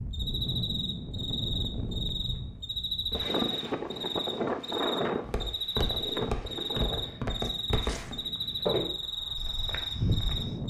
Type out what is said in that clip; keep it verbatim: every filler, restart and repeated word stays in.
(no speech)